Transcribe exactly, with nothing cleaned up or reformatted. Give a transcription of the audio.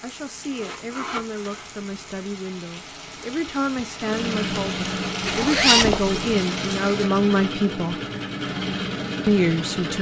I shall see it every time I look from my study window, every time I stand in my pulpit, every time I go in and out among my people. Years return.